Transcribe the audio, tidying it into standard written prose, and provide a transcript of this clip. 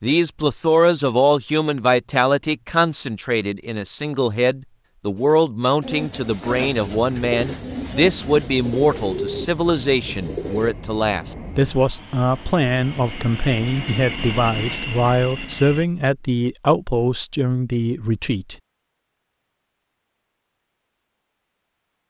These plethoras of all human vitality concentrated in a single head, the world mounting to the brain of one man, this would be mortal to civilization were it to last. This was a plan of campaign he had devised while serving at the outpost during the retreat.